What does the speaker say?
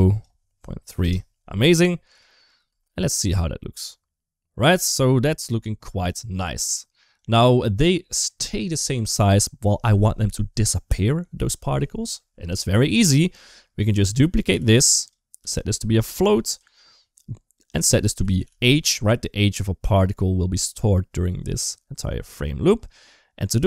0.3. Amazing. And let's see how that looks. Right, so that's looking quite nice. Now they stay the same size while I want them to disappear, those particles. And it's very easy. We can just duplicate this, set this to be a float, and set this to be h, right? The h of a particle will be stored during this entire frame loop. And to do